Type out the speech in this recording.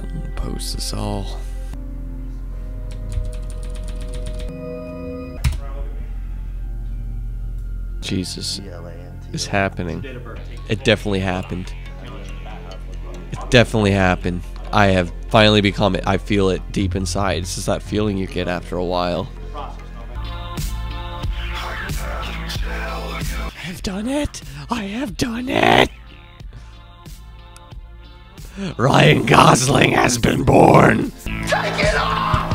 Post this all. Jesus, it's happening. It definitely happened. It definitely happened. I have finally become it. I feel it deep inside. It's just that feeling you get after a while. I've done it. I have done it. Ryan Gosling has been born. Take it off.